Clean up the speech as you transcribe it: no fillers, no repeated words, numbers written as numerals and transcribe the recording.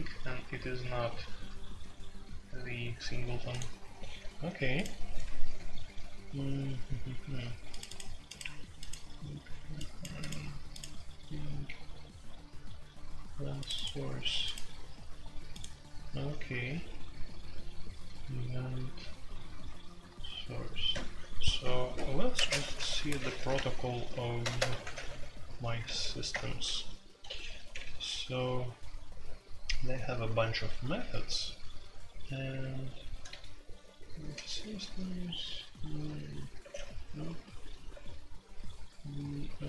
and it is not the singleton. Okay. Class source. Okay. Event source. So let's just see the protocol of my systems. So they have a bunch of methods, and systems.